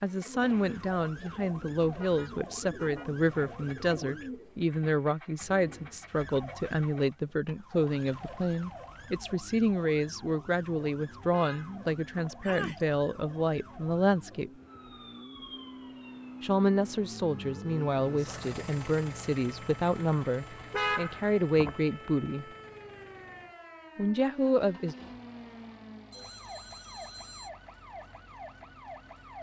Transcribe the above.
As the sun went down behind the low hills which separate the river from the desert, even their rocky sides had struggled to emulate the verdant clothing of the plain. Its receding rays were gradually withdrawn like a transparent veil of light from the landscape. Shalmaneser's soldiers meanwhile wasted and burned cities without number, and carried away great booty. When Jehu of